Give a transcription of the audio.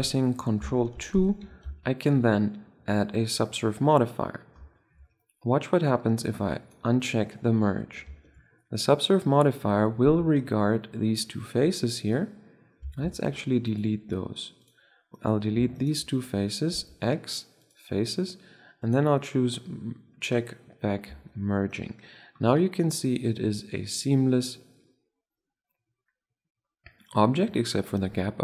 Pressing Ctrl 2, I can then add a subsurf modifier. Watch what happens if I uncheck the merge. The subsurf modifier will regard these two faces here. Let's actually delete those. I'll delete these two faces, X faces, and then I'll choose check back merging. Now you can see it is a seamless object except for the gap